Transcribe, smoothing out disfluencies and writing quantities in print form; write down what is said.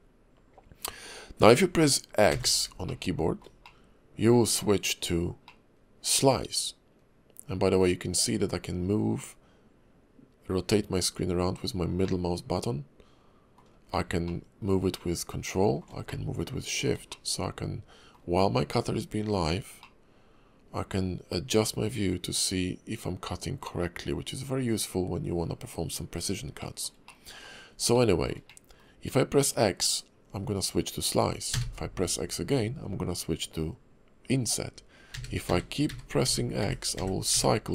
Now if you press X on the keyboard, you will switch to slice. And by the way, you can see that I can rotate my screen around with my middle mouse button. I can move it with Control, I can move it with Shift. So I can, while my cutter is being live, I can adjust my view to see if I'm cutting correctly, which is very useful when you want to perform some precision cuts. So anyway, if I press X, I'm going to switch to slice. If I press X again, I'm going to switch to inset. If I keep pressing X, I will cycle